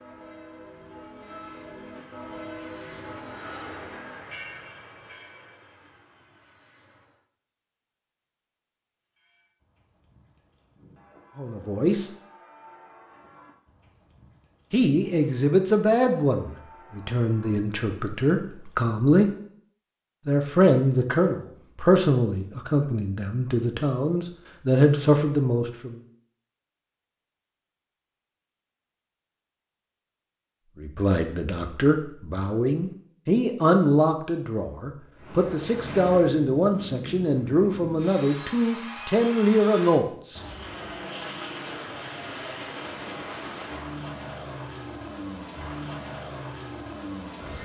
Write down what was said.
Tone of voice. He exhibits a bad one, returned the interpreter calmly. Their friend, the colonel, personally accompanied them to the towns that had suffered the most from replied the doctor, bowing. He unlocked a drawer, put the $6 into one section, and drew from another 2 10-lira notes.